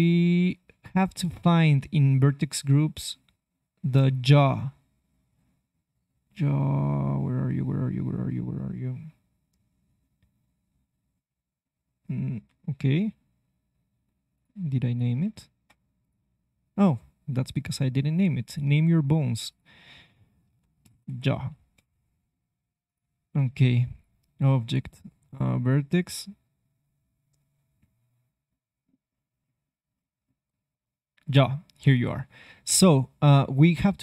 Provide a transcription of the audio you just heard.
we have to find in vertex groups the jaw. Where are you? Okay. Did I name it? Oh, that's because I didn't name it. Name your bones. Jaw. Okay. Object. Vertex. Jaw. Here you are. So we have to